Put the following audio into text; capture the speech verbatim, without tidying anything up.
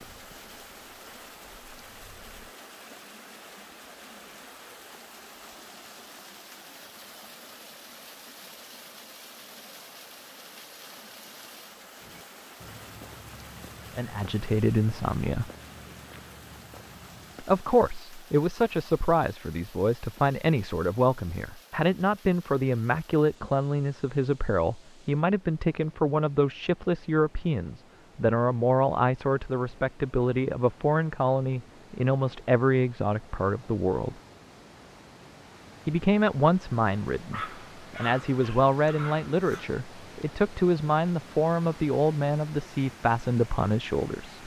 An agitated insomnia. Of course, it was such a surprise for these boys to find any sort of welcome here. Had it not been for the immaculate cleanliness of his apparel, he might have been taken for one of those shiftless Europeans that are a moral eyesore to the respectability of a foreign colony in almost every exotic part of the world. He became at once mind-ridden, and as he was well read in light literature, it took to his mind the form of the old man of the sea fastened upon his shoulders.